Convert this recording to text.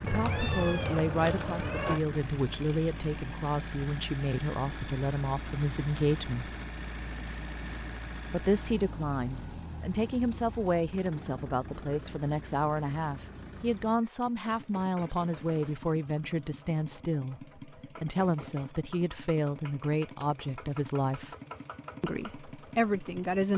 The path proposed lay right across the field into which Lily had taken Crosbie when she made her offer to let him off from his engagement. But this he declined, and taking himself away, hid himself about the place for the next hour and a half. He had gone some half mile upon his way before he ventured to stand still and tell himself that he had failed in the great object of his life. Everything that is